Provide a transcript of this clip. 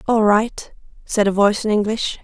"All right," said a voice in English.